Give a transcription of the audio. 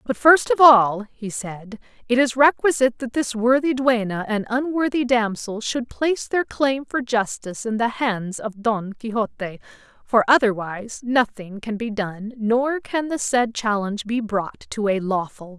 But first of all, he said, it is requisite that this worthy duenna and unworthy damsel should place their claim for justice in the hands of Don Quixote, for otherwise nothing can be done, nor can the said challenge be brought to a lawful